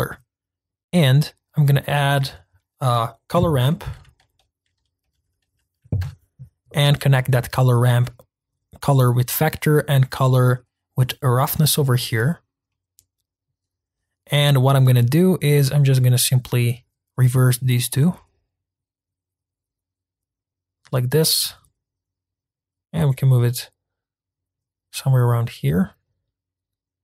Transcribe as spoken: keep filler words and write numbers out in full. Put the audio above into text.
And I'm going to add a color ramp and connect that color ramp color with vector and color with a roughness over here. And what I'm going to do is I'm just going to simply reverse these two like this. And we can move it somewhere around here.